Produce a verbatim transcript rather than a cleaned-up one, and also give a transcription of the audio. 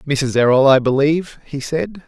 Missus Errol, I believe, he said.